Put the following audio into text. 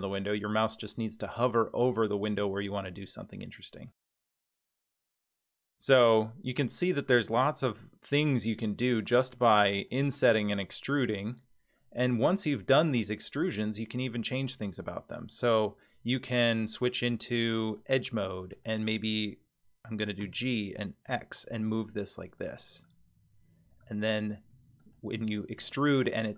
the window. Your mouse just needs to hover over the window where you want to do something interesting. So you can see that there's lots of things you can do just by insetting and extruding. And once you've done these extrusions, you can even change things about them. So you can switch into edge mode, and maybe I'm going to do G and X and move this like this. And then when you extrude and